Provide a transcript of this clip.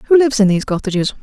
Who lives in these cottages?